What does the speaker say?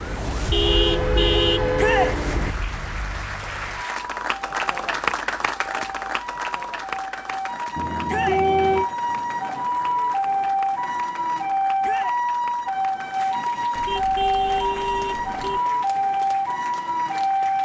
(no speech)